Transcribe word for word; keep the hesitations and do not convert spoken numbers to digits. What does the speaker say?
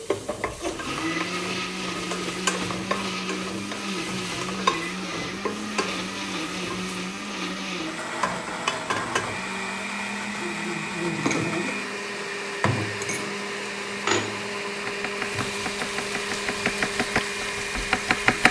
(no speech)